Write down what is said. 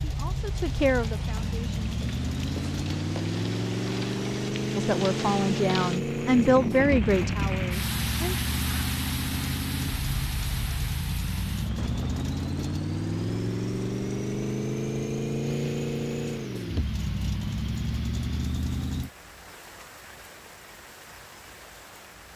He also took care of the foundation that were falling down and built very great towers.